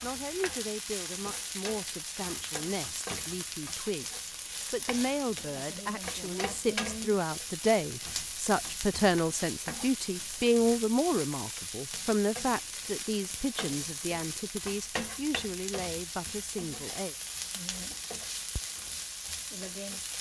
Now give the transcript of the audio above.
Not only do they build a much more substantial nest of leafy twigs, but the male bird actually sits throughout the day, such paternal sense of duty being all the more remarkable from the fact that these pigeons of the Antipodes usually lay but a single egg.